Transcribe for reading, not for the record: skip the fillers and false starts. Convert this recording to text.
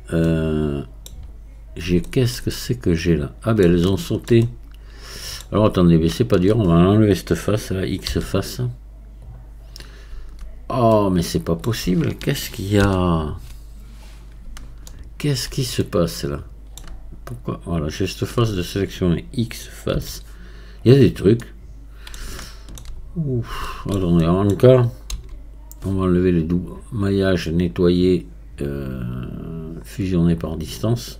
Qu'est-ce que c'est que j'ai là? Ah ben elles ont sauté. Alors attendez, mais c'est pas dur, on va enlever cette face, la X face. Oh mais c'est pas possible, qu'est-ce qu'il y a? Qu'est-ce qui se passe là? Pourquoi? Voilà, j'ai cette face de sélectionner X face. Il y a des trucs. Ouf, attendez, encore. On va enlever les doubles maillages, nettoyer, fusionner par distance.